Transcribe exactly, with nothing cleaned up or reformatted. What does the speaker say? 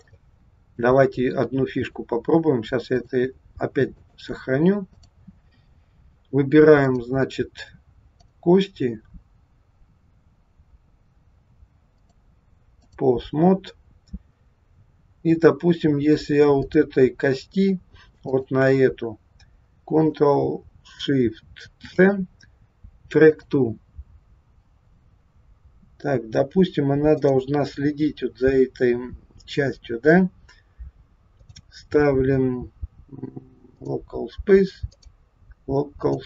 Давайте одну фишку попробуем. Сейчас я это опять сохраню. Выбираем, значит, кости. Pose Mode. И, допустим, если я вот этой кости, вот на эту, Ctrl-Shift-C, Track два. Так, допустим, она должна следить вот за этой частью, да? Ставим Local Space, Local